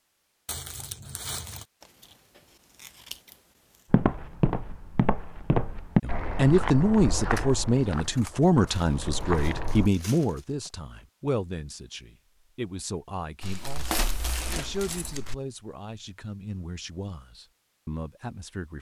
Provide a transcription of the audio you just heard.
And if the noise that the horse made on the 2 former times was great, he made more this time. "Well then," said she, "it was so I came off. She showed me to the place where I should come in where she was." Of atmospheric